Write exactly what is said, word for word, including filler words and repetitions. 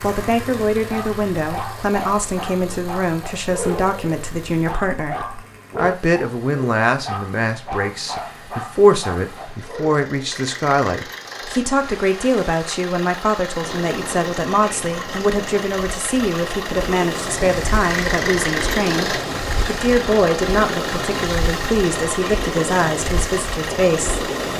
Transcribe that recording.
While the banker loitered near the window, Clement Austin came into the room to show some document to the junior partner. I bit of a windlass and the mast brakes the force of it before it reached the skylight. He talked a great deal about you when my father told him that you'd settled at Maudsley and would have driven over to see you if he could have managed to spare the time without losing his train. The dear boy did not look particularly pleased as he lifted his eyes to his visitor's face.